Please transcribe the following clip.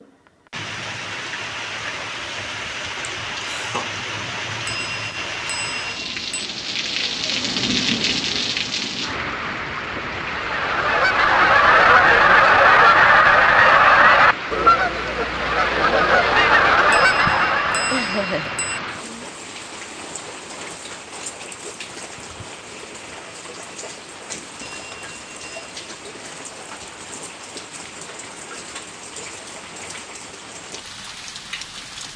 (no speech)